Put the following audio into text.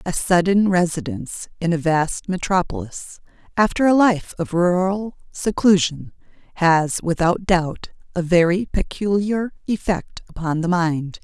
a sudden residence in a vast metropolis, after a life of rural seclusion, has, without doubt, a very peculiar effect upon the mind.